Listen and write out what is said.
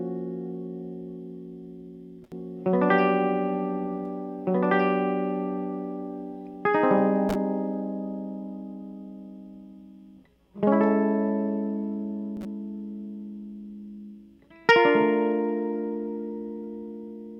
(no speech)